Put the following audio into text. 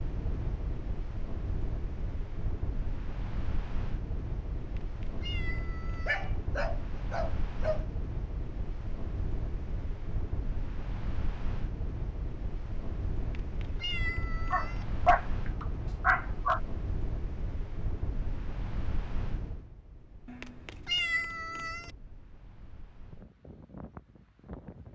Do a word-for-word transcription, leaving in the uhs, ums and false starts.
(no speech)